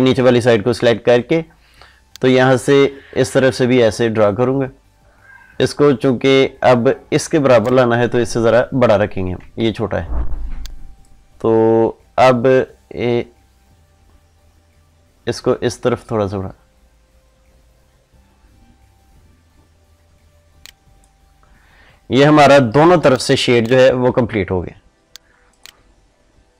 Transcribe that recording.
नीचे वाली साइड को सिलेक्ट करके तो यहाँ से इस तरफ से भी ऐसे ड्रा करूँगा। इसको चूँकि अब इसके बराबर लाना है तो इससे ज़रा बड़ा रखेंगे, ये छोटा है। तो अब इसको इस तरफ थोड़ा सा बड़ा, ये हमारा दोनों तरफ से शेड जो है वो कंप्लीट हो गया।